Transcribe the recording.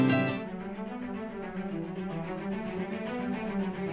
(no speech)